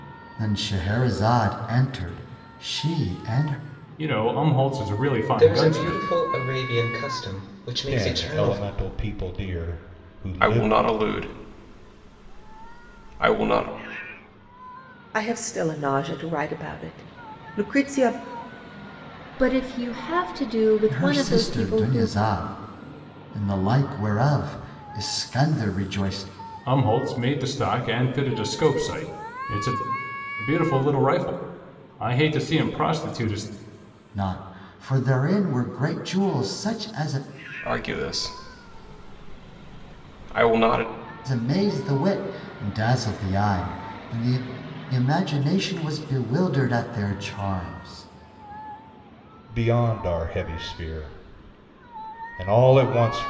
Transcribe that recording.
Then Scheherazade entered, she and... You know, Umholtz is a really fine gunsmith. There's a beautiful Arabian custom, which makes eternal... elemental people, dear, who I will not allude. I will not... I have still a nausea to write about it. Lucrezia... But if you have to do with one of those people who... in the like whereof Iskander rejoiced. Umholtz made the stock and fitted a scope sight. It's a beautiful little rifle. I hate to see him prostitute his... Not, for therein were great jewels such as a... Argue this. I will not... Amazed the wit and dazzled the eye, and the imagination was bewildered at their charms. Beyond our heavy sphere, and all at once